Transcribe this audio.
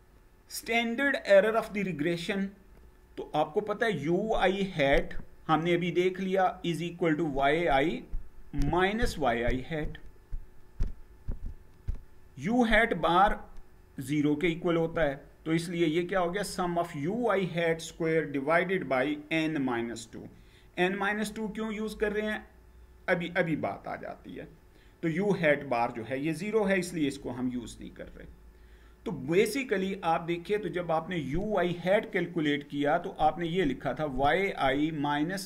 Standard error of the regression, तो आपको पता है UI हैट हमने अभी देख लिया is equal to YI minus YI hat. U hat बार 0 के इक्वल होता है, तो इसलिए ये क्या हो गया, सम of UI hat square divided by n-2। n-2 क्यों यूज कर रहे हैं, अभी बात आ जाती है। तो U हैट बार जो है ये 0 है, इसलिए इसको हम यूज नहीं कर रहे। तो बेसिकली आप देखिए, तो जब आपने UI हैट कैलकुलेट किया तो आपने ये लिखा था YI माइनस